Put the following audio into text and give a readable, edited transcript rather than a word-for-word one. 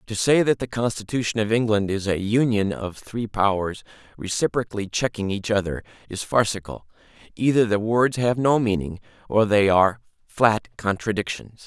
To say that the Constitution of England is a union of three powers reciprocally checking each other is farcical. Either the words have no meaning, or they are flat contradictions.